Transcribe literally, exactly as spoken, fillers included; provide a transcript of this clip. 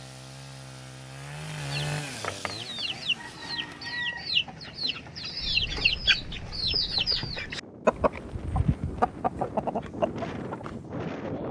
(no speech)